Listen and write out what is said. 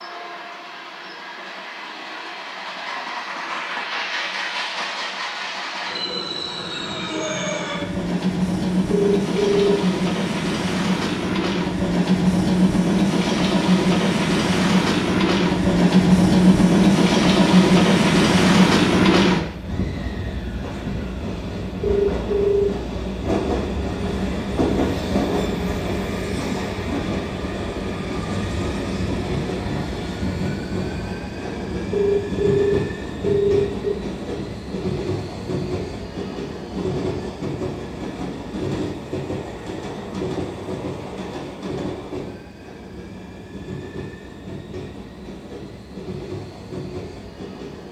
(no speech)